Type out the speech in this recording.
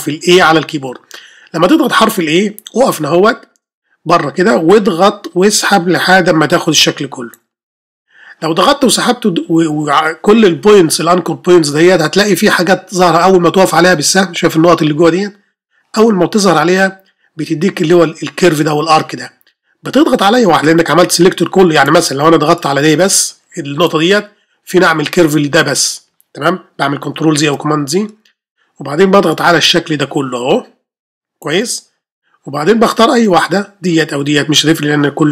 الاي على الكيبورد. لما تضغط حرف الاي وقف نهوت بره كده واضغط واسحب لحد ما تاخد الشكل كله. لو ضغطت وسحبت وكل البوينتس الانكور بوينتس ديت هتلاقي في حاجات ظاهره اول ما تقف عليها بالسهم. شايف النقط اللي جوه ديت اول ما بتظهر عليها بتديك اللي هو الكيرف ده والارك ده. بتضغط على اي واحد لانك عملت سيلكتور كله. يعني مثلا لو انا ضغطت على دي بس النقطه ديت فينا اعمل كيرف لده بس. تمام. بعمل كنترول زي او كوماند زي وبعدين بضغط على الشكل ده كله اهو كويس. وبعدين بختار اي واحده ديت او ديت مش هتفرق لان كل